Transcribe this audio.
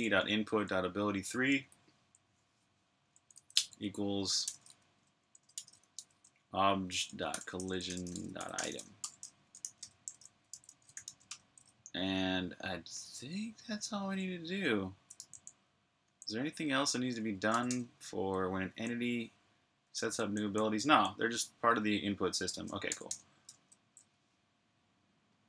input.ability3 equals obj.collision.item. And I think that's all we need to do. Is there anything else that needs to be done for when an entity sets up new abilities? No, they're just part of the input system. Okay, cool.